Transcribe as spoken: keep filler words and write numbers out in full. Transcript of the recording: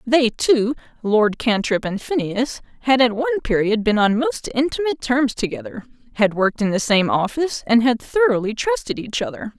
They, too, Lord Cantrip and Phineas, had at one period been on most intimate terms together, had worked in the same office, and had thoroughly trusted each other.